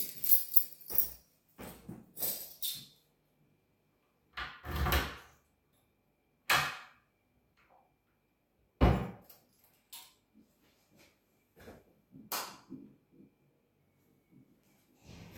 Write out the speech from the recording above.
(no speech)